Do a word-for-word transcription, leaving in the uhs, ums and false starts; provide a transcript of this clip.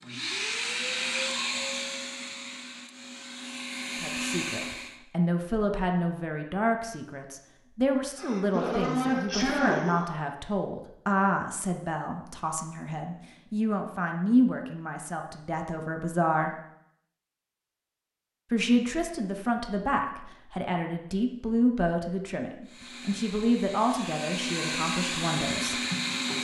secret. And though Philip had no very dark secrets, there were still little things that he preferred not to have told. Ah, said Belle, tossing her head, you won't find me working myself to death over a bazaar. For she had twisted the front to the back, had added a deep blue bow to the trimming, and she believed that altogether she had accomplished wonders.